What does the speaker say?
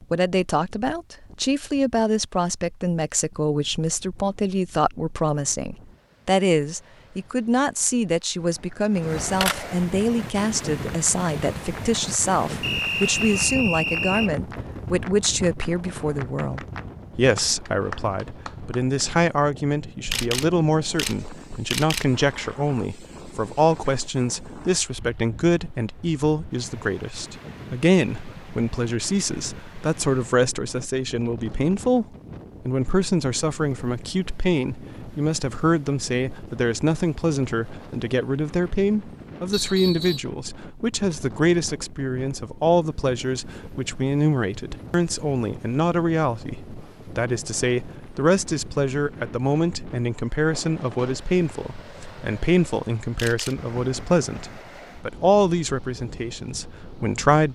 What had they talked about? Chiefly about his prospect in Mexico, which Mr. Pontellier thought were promising. That is, he could not see that she was becoming herself and daily casted aside that fictitious self, which we assume like a garment with which to appear before the world. Yes, I replied, but in this high argument you should be a little more certain, and should not conjecture only, for of all questions, this respecting good and evil is the greatest. Again, when pleasure ceases, that sort of rest or cessation will be painful? And when persons are suffering from acute pain, you must have heard them say that there is nothing pleasanter than to get rid of their pain? Of the three individuals, which has the greatest experience of all the pleasures which we enumerated? Appearance only, and not a reality. That is to say, the rest is pleasure at the moment and in comparison of what is painful, and painful in comparison of what is pleasant. But all these representations, when tried